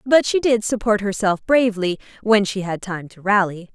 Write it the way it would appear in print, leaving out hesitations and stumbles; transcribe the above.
but she did support herself bravely when she had time to rally.